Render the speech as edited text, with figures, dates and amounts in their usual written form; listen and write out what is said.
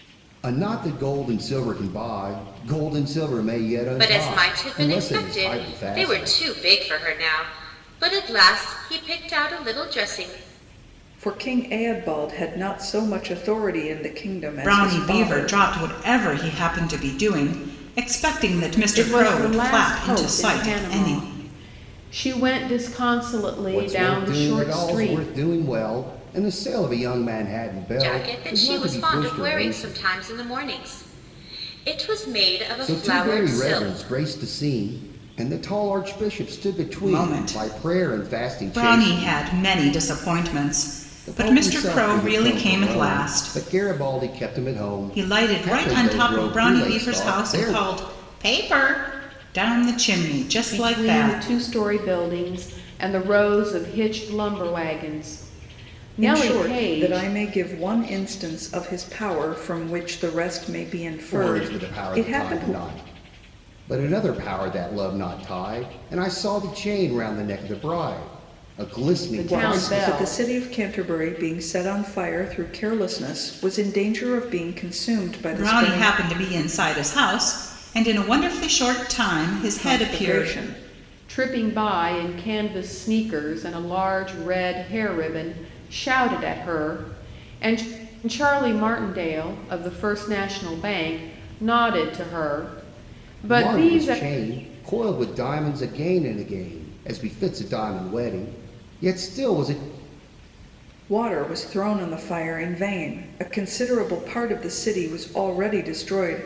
A knot that gold and silver can buy, gold and silver may yet untie. But as might have been expected, they were too big for her now. But at last he picked out a little dressing. For King Eadbald had not so much authority in the kingdom as Brownie his father. Beaver dropped whatever he happened to be doing, expecting that Mr. Crow would flap into sight at any. She went disconsolately down the short street. Worth doing well, and the sale of a young Manhattan bell jacket that she was fond of wearing sometimes in the mornings. It was made of a flowered silk. So two very reverends graced the scene, and the tall archbishop stood between by prayer and fasting. Brownie had many disappointments, but Mr. Crow really came at last. But Garibaldi kept him at home. He lighted right on top of Brownie Beaver's house and called, "Paper!" down the chimney, just like that. Between the two-story buildings and the rows of hitched lumber wagons. In short, that I may give one instance of his power from which the rest may be inferred, it happened not. But another power that love not tied, and I saw the chain round the neck of the bride, a glistening bracelet. But the city of Canterbury, being set on fire through carelessness, was in danger of being consumed by the Brownie happened to be inside his house, and in a wonderfully short time his head appeared, tripping by in canvas sneakers and a large red hair ribbon, shouted at her, and Charlie Martindale of the First National Bank nodded to her. But Martin's chain, coiled with diamonds again and again, as befits a diamond wedding, yet still was it. Water was thrown on the fire in vain. A considerable part of the city was already destroyed.